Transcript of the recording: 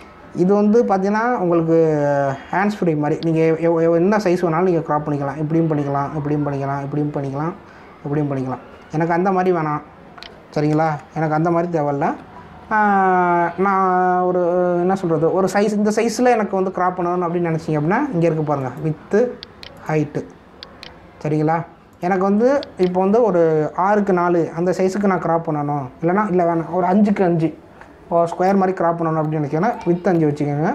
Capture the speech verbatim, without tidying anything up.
இது வந்து பார்த்தீங்கன்னா உங்களுக்கு ஹேண்ட்ஸ் ஃப்ரீ மாதிரி நீங்கள் என்ன சைஸ் வேணாலும் நீங்கள் க்ராப் பண்ணிக்கலாம். இப்படியும் பண்ணிக்கலாம், இப்படியும் பண்ணிக்கலாம், இப்படியும் பண்ணிக்கலாம், இப்படியும் பண்ணிக்கலாம். எனக்கு அந்த மாதிரி வேணாம், சரிங்களா? எனக்கு அந்த மாதிரி தேவையில்ல. நான் ஒரு என்ன சொல்கிறது, ஒரு சைஸ் இந்த சைஸில் எனக்கு வந்து க்ராப் பண்ணணும் அப்படின்னு நினச்சிங்க அப்படின்னா இங்கே இருக்க பாருங்கள், வித்து ஹைட்டு, சரிங்களா? எனக்கு வந்து இப்போ வந்து ஒரு ஆறுக்கு நாலு அந்த சைஸுக்கு நான் க்ராப் பண்ணணும், இல்லைனா இல்லை வேணாம் ஒரு அஞ்சுக்கு அஞ்சு ஸ்கொயர் மாதிரி க்ராப் பண்ணணும் அப்படின்னு நினைக்கிறேன்னா வித் அஞ்சு வச்சுக்கோங்க.